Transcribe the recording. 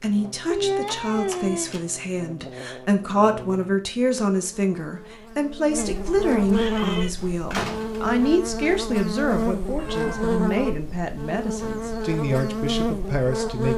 And he touched the child's face with his hand, and caught one of her tears on his finger, and placed it glittering on his wheel. I need scarcely observe what fortunes have been made in patent medicines. The Archbishop of Paris to make